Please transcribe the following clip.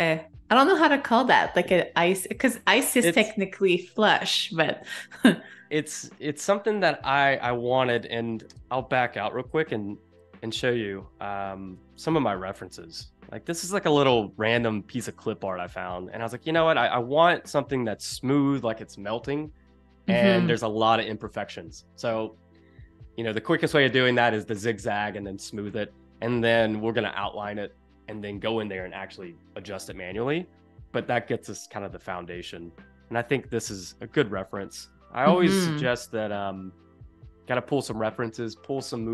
I don't know how to call that, like an ice, because ice is technically flush, but it's something that I wanted, and I'll back out real quick and show you some of my references. Like this is like a little random piece of clip art I found, and I was like, you know what, I want something that's smooth, like it's melting, and there's a lot of imperfections. So, you know, the quickest way of doing that is the zigzag and then smooth it, and then we're gonna outline it and then go in there and actually adjust it manually. But that gets us kind of the foundation, and I think this is a good reference. I always suggest that gotta pull some references, pull some